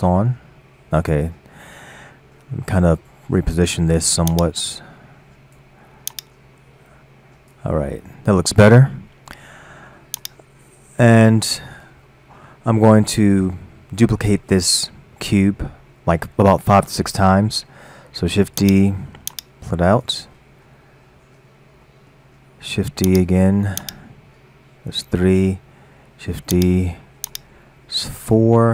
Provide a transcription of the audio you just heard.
on. Okay, kind of reposition this somewhat. Alright, that looks better. And I'm going to duplicate this cube like about 5 to 6 times. So Shift D, pull it out. Shift D again. That's 3. Shift D. It's 4.